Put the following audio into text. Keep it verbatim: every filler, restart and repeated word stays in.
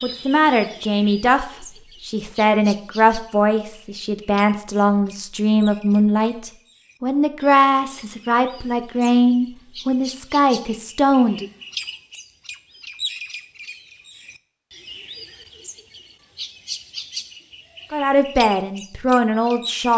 "What's the matter, Jamie Duff?" she said in a gruff voice as she advanced along the stream of moonlight. "When the grass is ripe like grain, when the scythe is stoned." Got out of bed and thrown an old shawl